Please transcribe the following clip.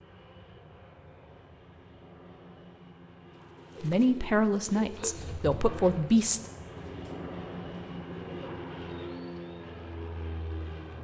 Many perilous nights they'll put forth beasts